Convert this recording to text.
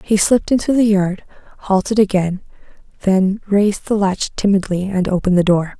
He slipped into the yard, halted again, then raised the latch timidly and opened the door.